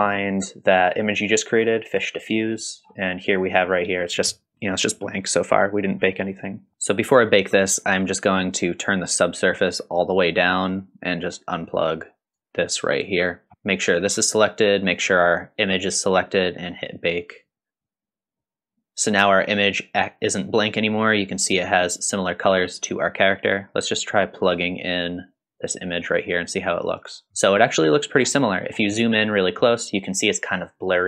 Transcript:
find that image you just created, fish diffuse, and here we have right here, it's just blank so far. We didn't bake anything. So before I bake this, I'm just going to turn the subsurface all the way down and just unplug this right here. Make sure this is selected, make sure our image is selected, and hit bake. So now our image isn't blank anymore. You can see it has similar colors to our character. Let's just try plugging in this image right here and see how it looks. So it actually looks pretty similar. If you zoom in really close, you can see it's kind of blurry.